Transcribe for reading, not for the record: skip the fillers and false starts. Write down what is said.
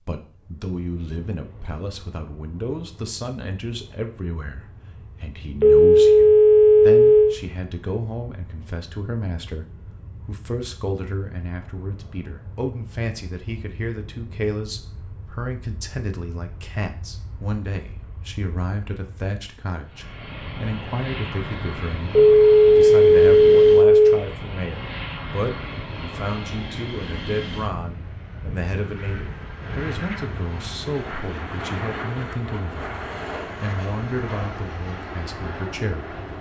But though you live in a palace without windows, the sun enters everywhere, and he knows you." Then she had to go home and confess to her master, who first scolded her and afterwards beat her. Odin fancied that he could hear the two Kalas purring contentedly like cats. One day she arrived at a thatched cottage and inquired if they could give her any work. "I decided to have one last try for mayor, but we found you two and a dead Bron and the head of a native. There was once a girl so poor that she had nothing to live on, and wandered about the world asking for charity.